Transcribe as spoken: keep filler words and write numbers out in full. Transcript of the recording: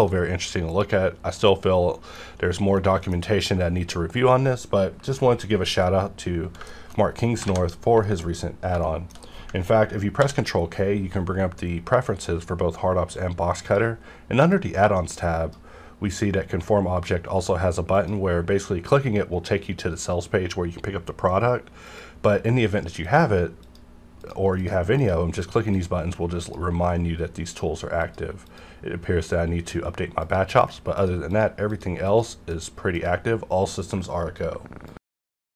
very interesting to look at. I still feel there's more documentation that I need to review on this, but just wanted to give a shout out to Mark Kingsnorth for his recent add-on. In fact, if you press Control K, you can bring up the preferences for both Hardops and Boxcutter, and under the add-ons tab, we see that Conform Object also has a button where basically clicking it will take you to the sales page where you can pick up the product. But in the event that you have it, or you have any of them, just clicking these buttons will just remind you that these tools are active. It appears that I need to update my batch ops, but other than that, everything else is pretty active. All systems are a go.